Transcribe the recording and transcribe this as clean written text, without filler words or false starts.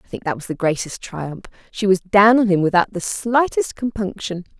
I think that was the greatest triumph. She was down on him without the slightest compunction.